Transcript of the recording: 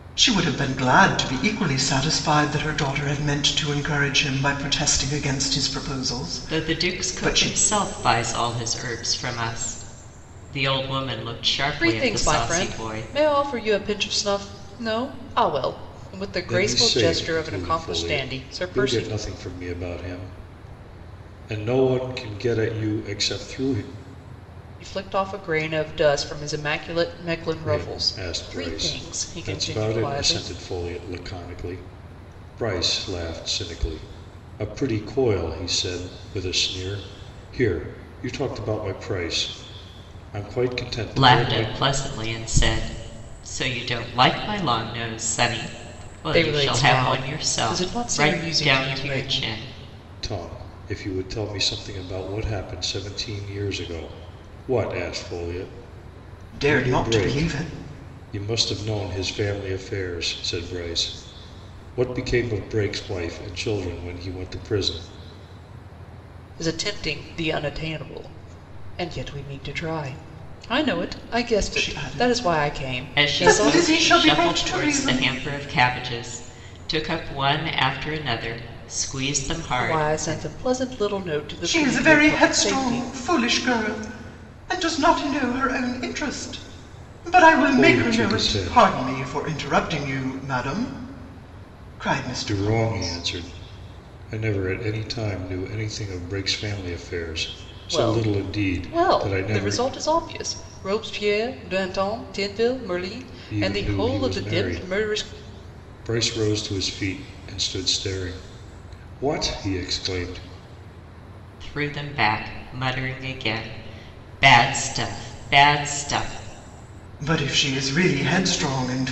She would have been glad to be equally satisfied that her daughter had meant to encourage him by protesting against his proposals. Though the Duke's cook himself buys all his herbs from us. The old woman looked sharply at the saucy boy. May I offer you a pinch of snuff? No? I will. And with the graceful gesture of an accomplished dandy, Sir Percy... You get nothing from me about him. And no one can get at you except through him. He flicked off a grain of dust from his immaculate Mechlin ruffles. Asked Bryce. 3 things, he continued quietly. That's about it, assented Folliot laconically. Bryce laughed cynically. A pretty coil, he said, with a sneer. Here, you talked about my price. I'm quite content. Laughed pleasantly and said, So you don't like my long nose, Sonny? Well, you shall have one yourself, right down to your chin. Tom, if you would tell me something about what happened 17 years ago. What? Asked Folliot. Dared not to believe it. You must have known his family affairs, said Bryce. What became of Brake's wife and children when he went to prison? Is attempting the unattainable. And yet we mean to try. I know it. I guessed it. That is why I came. As she saw, she shuffled towards the hamper of cabbages, took up one after another, squeezed them hard. Why I sent a pleasant little note to the... She is a very headstrong, foolish girl, and does not know her own interest. But I will make her know it. Pardon me for interrupting you, madam, cried Mr. You're wrong, he answered. I never at any time knew anything of Brake's family affairs. So little indeed that I never... the result is obvious. Robespierre, Danton, Tinville, Merlin, and the whole of the dimmed, murderous... Bryce rose to his feet and stood staring. What? He exclaimed. Threw them back, muttering again. Bad stuff, bad stuff. But if she is really headstrong and